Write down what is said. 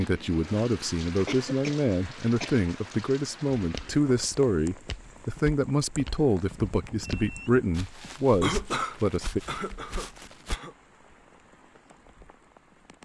that you would not have seen about this young man, and the thing of the greatest moment to this story, the thing that must be told if the book is to be written, was, let us think.